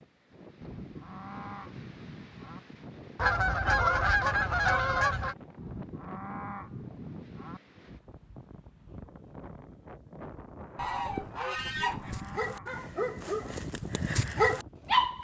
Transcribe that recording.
(no speech)